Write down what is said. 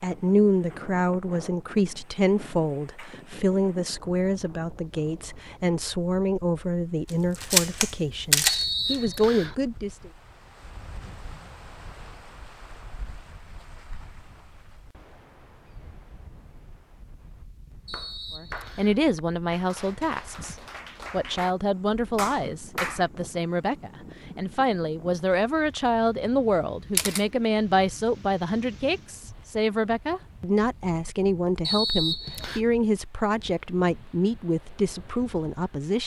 At noon the crowd was increased tenfold, filling the squares about the gates and swarming over the inner fortification. He was going a good distance. And it is one of my household tasks. What child had wonderful eyes, except the same Rebecca? And finally, was there ever a child in the world who could make a man buy soap by the 100 cakes, save Rebecca? Did not ask anyone to help him, fearing his project might meet with disapproval and opposition.